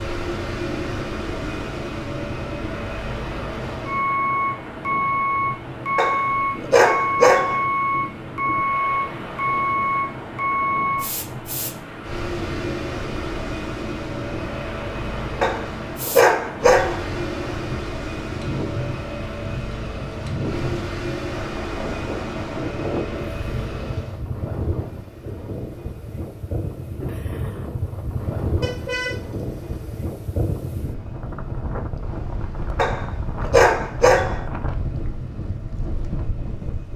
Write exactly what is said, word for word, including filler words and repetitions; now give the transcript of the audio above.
(no speech)